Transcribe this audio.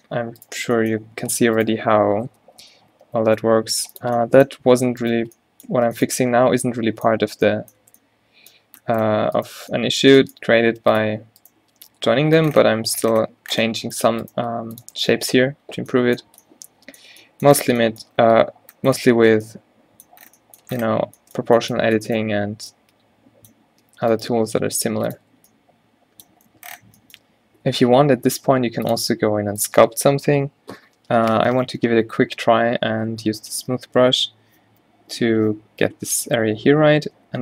I'm sure you can see already how well that works. That wasn't really, what I'm fixing now isn't really part of the of an issue created by joining them, but I'm still changing some shapes here to improve it. Mostly with, you know, proportional editing and other tools that are similar. If you want, at this point, you can also go in and sculpt something. I want to give it a quick try and use the smooth brush to get this area here right.